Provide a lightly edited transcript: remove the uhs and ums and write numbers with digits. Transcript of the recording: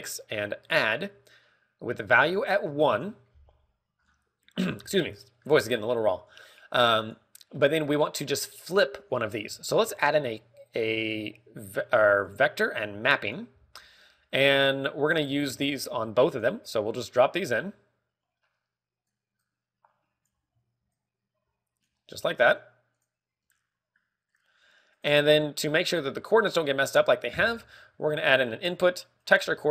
and add with the value at 1. Excuse me, voice is getting a little raw. But then we want to just flip one of these. So let's add in our vector and mapping. And we're going to use these on both of them. So we'll just drop these in. Just like that. And then to make sure that the coordinates don't get messed up like they have, we're going to add in an input texture coordinate